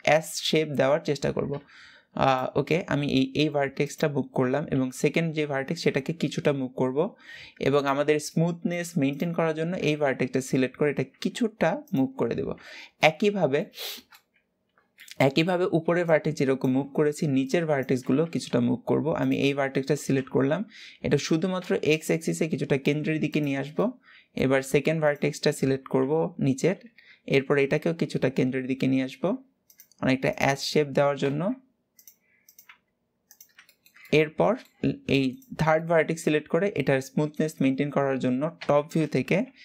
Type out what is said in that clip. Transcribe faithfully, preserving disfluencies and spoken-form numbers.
S shape দেওয়ার চেষ্টা করব। ওকে, আমি এই এই ভার্টেক্সটা মুভ করলাম এবং সেকেন্ড যে ভার্টেক্স সেটাকে কিছুটা মুভ করব এবং আমাদের স্মুথনেস মেনটেন করার জন্য এই ভার্টেক্সটা সিলেক্ট করে এটা কিছুটা মুভ করে দেব। একইভাবে একইভাবে উপরের ভার্টেক্স যেরকম মুভ করেছি নিচের ভার্টেক্সগুলো কিছুটা মুভ করব। আমি এই ভার্টেক্সটা সিলেক্ট করলাম, এটা শুধুমাত্র এক্স অ্যাক্সিসে কিছুটা কেন্দ্রের দিকে নিয়ে আসব। এবার সেকেন্ড ভার্টেক্সটা সিলেক্ট করব নিচের, এরপর এটাকেও কিছুটা কেন্দ্রের দিকে নিয়ে আসব অনেকটা অ্যাস শেপ দেওয়ার জন্য। এরপর এই থার্ড ভার্টেক্স সিলেক্ট করে এটার স্মুথনেস মেনটেন করার জন্য টপ ভিউ থেকে